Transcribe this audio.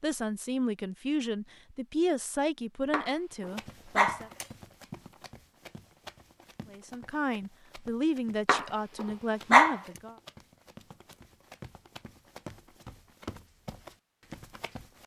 This unseemly confusion, the Pia's psyche put an end to by place and kind, believing that she ought to neglect none of the gods.